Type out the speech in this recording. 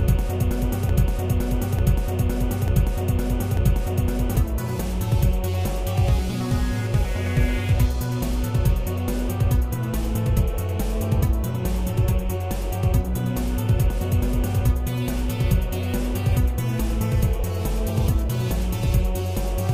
(no speech)